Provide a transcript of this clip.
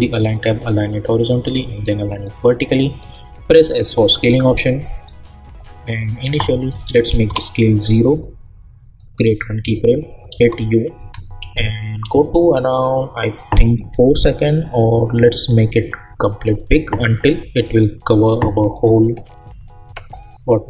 the Align tab, align it horizontally and then align it vertically. Press S for scaling option, and initially let's make the scale 0. Create one keyframe, hit U and go to around I think 4 seconds, or let's make it complete big until it will cover our whole what